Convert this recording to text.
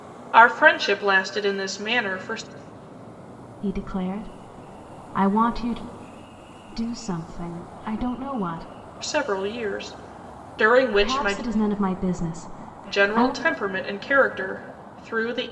Our friendship lasted in this manner for... He declared, I want you to do something. I don't know what. Several years, during which Perhaps it is none of my business. General temperament and character, through the